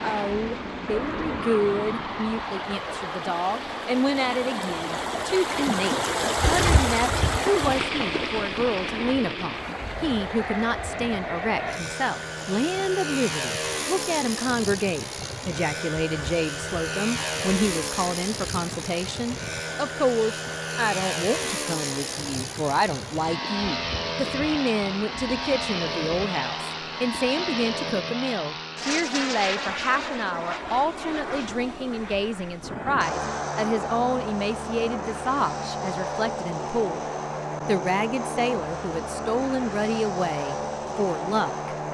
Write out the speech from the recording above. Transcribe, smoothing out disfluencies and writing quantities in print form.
Oh, very good, mutely answered the dog, and went at it again, tooth and nail. Other than that, who was he for a girl to lean upon? He who could not stand erect himself. Land of liberty, look at him congregate, ejaculated Jabe Slocum when he was called in for consultation. Of course, I don't want to come with you, for I don't like you. The three men went to the kitchen of the old house, and Sam began to cook a meal. Here he lay for half an hour, alternately drinking and gazing in surprise at his own emaciated visage as reflected in the pool. The ragged sailor who had stolen Ruddy away for luck